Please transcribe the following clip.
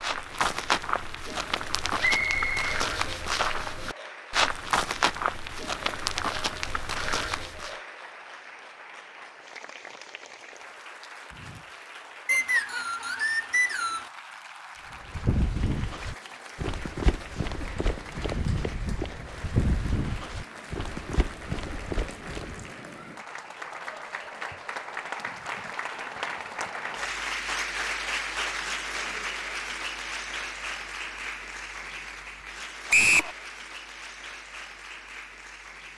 (no speech)